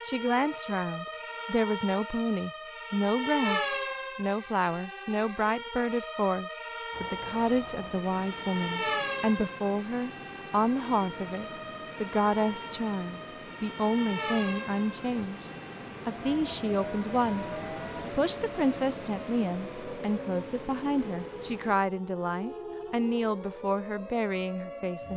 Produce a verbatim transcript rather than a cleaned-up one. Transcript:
She glanced round. There was no pony, no grass, no flowers, no bright birded forest, but the cottage of the wise woman, and before her, on the hearth of it, the goddess child, the only thing unchanged. Of these she opened one, pushed the princess gently in, and closed it behind her. She cried in delight, and kneeled before her, burying her face in